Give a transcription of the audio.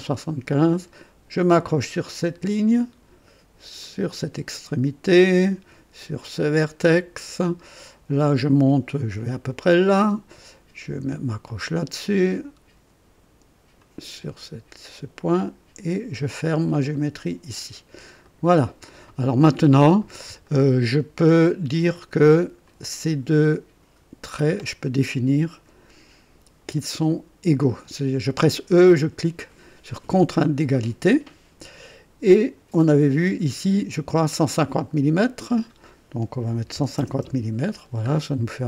75, je m'accroche sur cette ligne, sur cette extrémité, sur ce vertex. Là, je monte, je vais à peu près là. Je m'accroche là-dessus, sur ce point, et je ferme ma géométrie ici. Voilà. Alors maintenant, je peux dire que ces deux traits, je peux définir qu'ils sont égaux. C'est-à-dire, je presse E, je clique sur contrainte d'égalité. Et on avait vu ici, je crois, 150 mm. Donc on va mettre 150 mm. Voilà, ça nous fait